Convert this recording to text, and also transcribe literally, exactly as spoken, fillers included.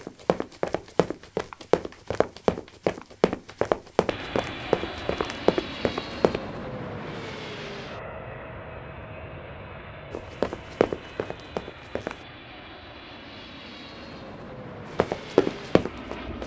(no speech)